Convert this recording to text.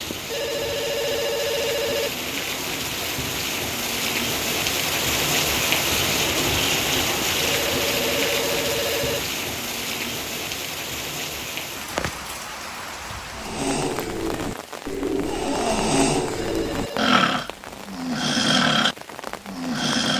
(no speech)